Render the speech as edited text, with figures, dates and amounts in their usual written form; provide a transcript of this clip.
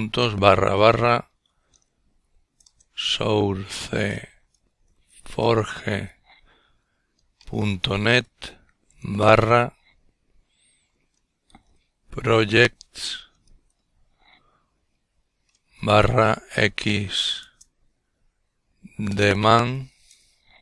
sourceforge.net/projects/xdaemon